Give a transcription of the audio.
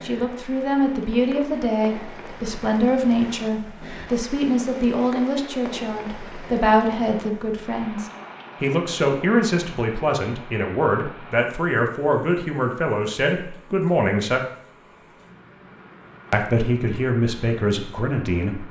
She looked through them at the beauty of the day, the splendor of nature, the sweetness of the old English churchyard, the bowed heads of good friends. He looked so irresistibly pleasant, in a word, that 3 or 4 good-humored fellows said, "Good morning, sir." The fact that he could hear Miss Baker's grenadine